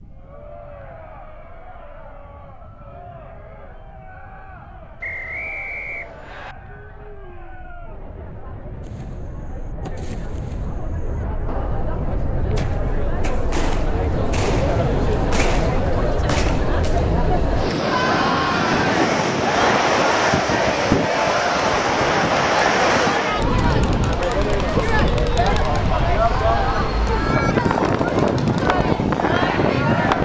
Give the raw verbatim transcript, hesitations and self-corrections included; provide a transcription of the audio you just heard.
(no speech)